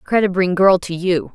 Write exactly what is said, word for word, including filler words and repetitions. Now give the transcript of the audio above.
Credit bring girl to you.